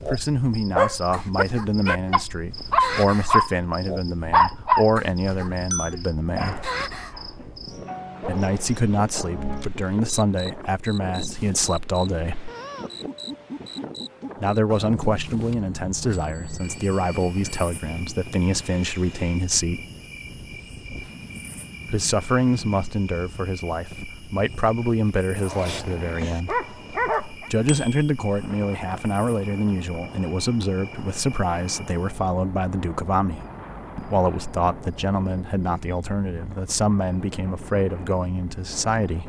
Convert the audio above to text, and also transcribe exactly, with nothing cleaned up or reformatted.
The person whom he now saw might have been the man in the street, or Mister Finn might have been the man, or any other man might have been the man. At nights he could not sleep, but during the Sunday, after Mass, he had slept all day. Now there was unquestionably an intense desire, since the arrival of these telegrams, that Phineas Finn should retain his seat. But his sufferings must endure for his life, might probably embitter his life to the very end. Judges entered the court nearly half an hour later than usual, and it was observed with surprise that they were followed by the Duke of Omnium, while it was thought that gentlemen had not the alternative, that some men became afraid of going into society.